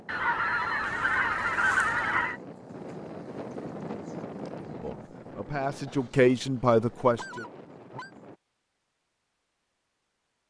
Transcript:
A passage occasioned by the question.